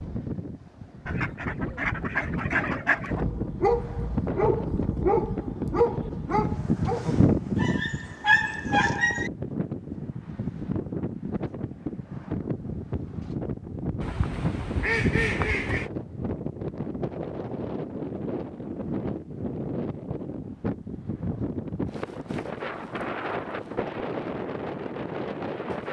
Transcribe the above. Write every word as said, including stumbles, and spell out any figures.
(no speech)